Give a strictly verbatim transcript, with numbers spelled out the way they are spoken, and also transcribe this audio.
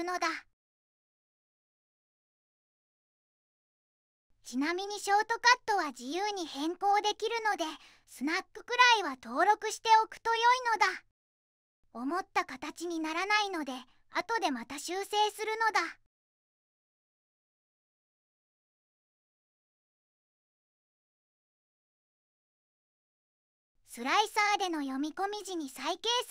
のだ。ちなみにショートカットは自由に変更できるので、スナックくらいは登録しておくと良いのだ。思った形にならないので、後でまた修正するのだ。スライサーでの読み込み時に再計